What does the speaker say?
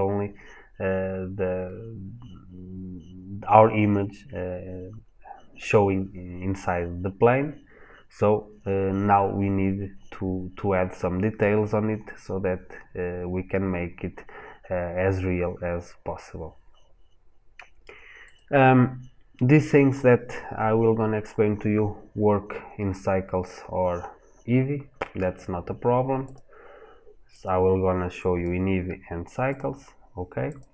only our image showing inside the plane. So now we need to add some details on it so that we can make it as real as possible. These things that I will gonna explain to you work in Cycles or Eevee. That's not a problem. So I will gonna show you in Eevee and Cycles. Okay,